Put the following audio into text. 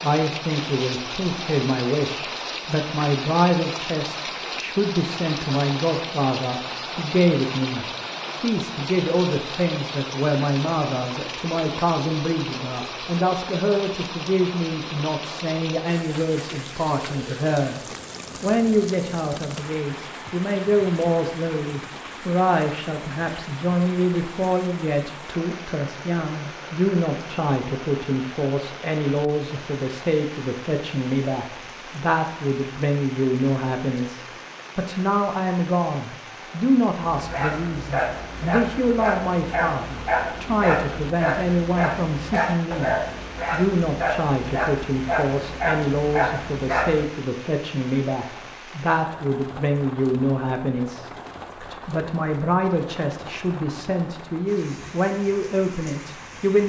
I think you will fulfill my wish that my bridal fest should be sent to my godfather who gave it me. Please give all the things that were my mother's to my cousin Brigida, and ask her to forgive me for not saying any words of parting to her. When you get out of the gates, you may go more slowly, for I shall perhaps join you before you get to Terstiano. Do not try to put in force any laws for the sake of fetching me back. That would bring you no happiness. But now I am gone. Do not ask the reason, and if you love my father, try to prevent anyone from seeking me. Do not try to put in force any laws for the sake of fetching me back. That would bring you no happiness. But my bridal chest should be sent to you. When you open it, you will